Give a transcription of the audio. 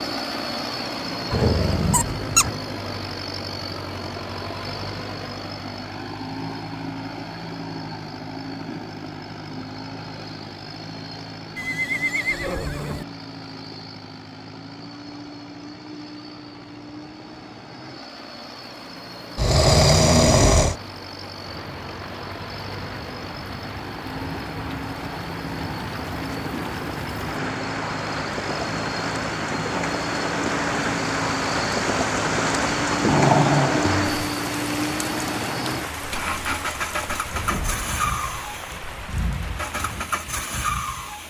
(no speech)